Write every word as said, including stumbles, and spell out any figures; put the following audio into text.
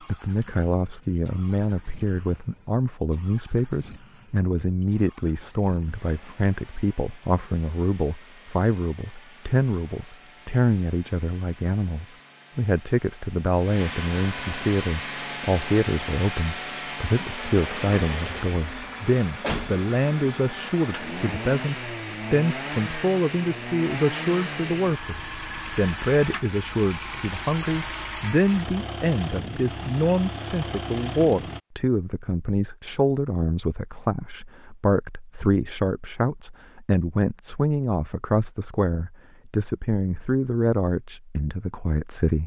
At the Mikhailovsky a man appeared with an armful of newspapers, and was immediately stormed by frantic people, offering a rouble, five roubles, ten roubles, tearing at each other like animals. We had tickets to the ballet at the Mariinsky Theatre. All theatres were open, but it was too exciting outdoors. Then the land is assured to the peasants. Then control of industry is assured to the workers. Then bread is assured to the hungry. Then the end of this nonsensical war. Two of the companies shouldered arms with a clash, barked three sharp shouts, and went swinging off across the square, disappearing through the Red Arch into the quiet city.